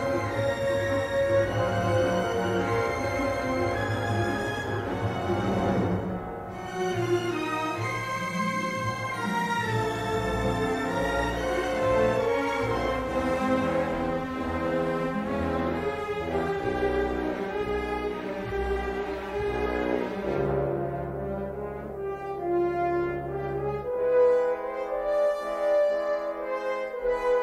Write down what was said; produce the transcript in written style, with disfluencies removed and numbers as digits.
(no speech)